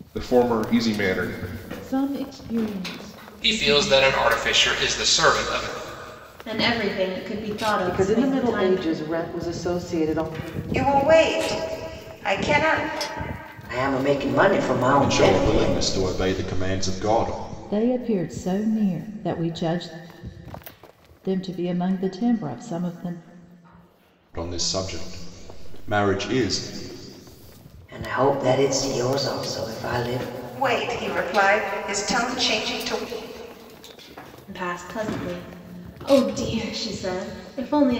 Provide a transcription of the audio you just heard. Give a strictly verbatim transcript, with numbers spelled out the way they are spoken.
the former easy manner. Some experience. He feels that an artificer is the servant of it. And everything that could be thought of. Because in the Middle Ages, rent was associated on... You will wait. I cannot... I am making money from my own show a willingness to obey the commands of God. They appeared so near that we judged them to be among the timber of some of them. On this subject, marriage is. And I hope that it's yours also if I live. Wait, he replied, his tone changing to... Passed pleasantly. Oh dear, she said. If only